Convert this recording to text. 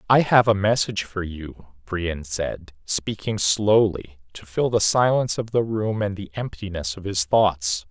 I have a message for you, Brienne said, speaking slowly to fill the silence of the room and the emptiness of his thoughts.